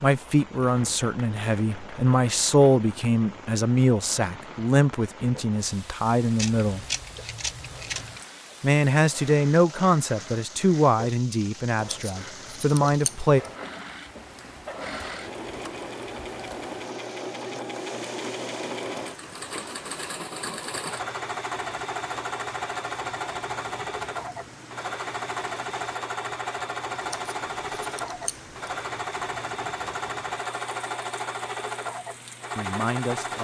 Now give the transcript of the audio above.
My feet were uncertain and heavy, and my soul became as a meal sack, limp with emptiness and tied in the middle. Man has today no concept that is too wide and deep and abstract for the mind of Plato. Remind us